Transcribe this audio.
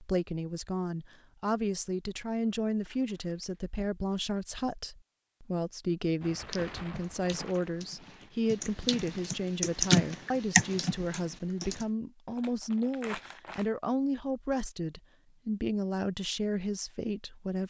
Blakeney was gone, obviously to try and join the fugitives at the Père Blanchard's hut. Whilst he gave these curt and concise orders, he had completed his change of attire. The slightest use to her husband had become almost nil, and her only hope rested in being allowed to share his fate, whatever